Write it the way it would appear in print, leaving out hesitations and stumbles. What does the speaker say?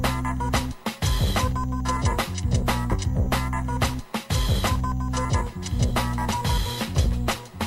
(no speech)